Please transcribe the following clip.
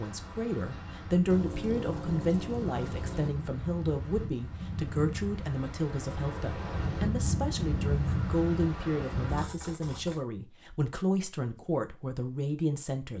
was greater than during the period of conventual life extending from Hilda of Whitby to Gertrude and the Matildas of Helfta, and especially during the golden period of monasticism and chivalry, when cloister and court were the radiant centers